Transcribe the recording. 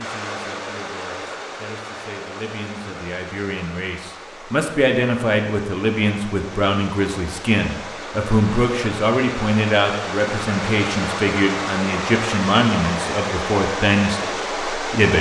that is to say the Libyans of the Iberian race, must be identified with the Libyans with brown and grizzly skin, of whom Brugsch has already pointed out the representations figured on the Egyptian monuments of the 4th dynasty.